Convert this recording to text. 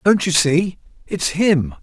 Don't you see? It's him.